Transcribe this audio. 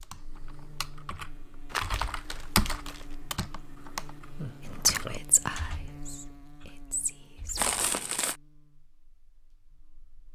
Into its eyes, it sees.